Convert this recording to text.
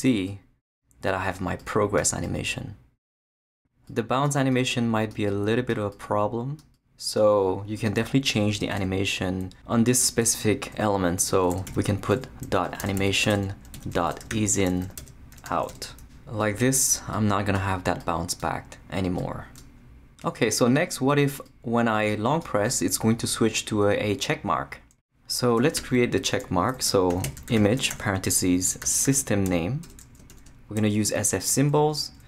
see that I have my progress animation. The bounce animation might be a little bit of a problem, so you can definitely change the animation on this specific element. So we can put .animation.easeIn.out. Like this, I'm not gonna have that bounce back anymore. Okay, so next, what if when I long press, it's going to switch to a check mark? So let's create the check mark. So image, parentheses, system name. We're gonna use SF symbols.